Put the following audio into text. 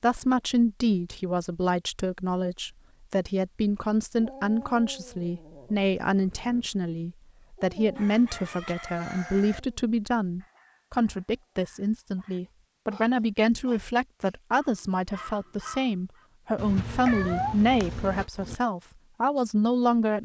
Thus much indeed he was obliged to acknowledge, that he had been constant unconsciously, nay, unintentionally; that he had meant to forget her, and believed it to be done, contradict this instantly. But when I began to reflect that others might have felt the same, her own family, nay, perhaps herself, I was no longer at